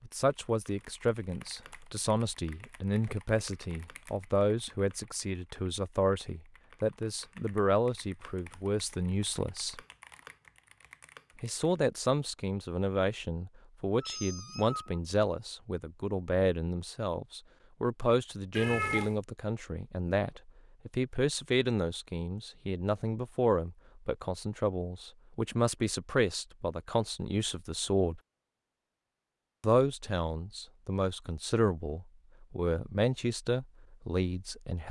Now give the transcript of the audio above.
But such was the extravagance, dishonesty, and incapacity of those who had succeeded to his authority, that this liberality proved worse than useless. He saw that some schemes of innovation, for which he had once been zealous, whether good or bad in themselves, were opposed to the general feeling of the country, and that, if he persevered in those schemes, he had nothing before him but constant troubles, which must be suppressed by the constant use of the sword. Those towns, the most considerable, were Manchester, Leeds, and